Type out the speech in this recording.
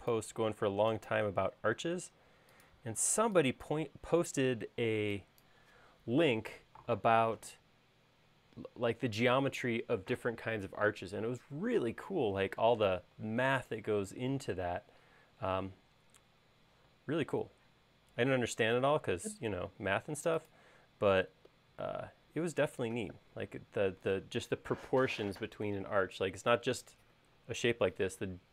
post going for a long time about arches, and somebody posted a link about like the geometry of different kinds of arches, and it was really cool, like all the math that goes into that. Really cool. I didn't understand it all because, you know, math and stuff, but it was definitely neat. Like just the proportions between an arch. Like it's not just a shape like this. The